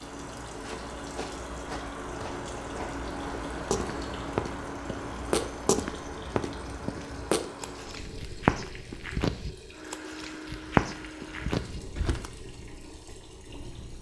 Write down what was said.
(no speech)